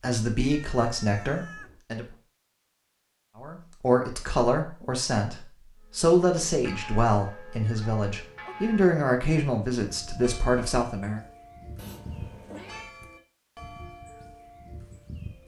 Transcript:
as the bee collects nectar and flower, or its color or scent, so let a sage dwell in his village, even during our occasional visits to this part of South America.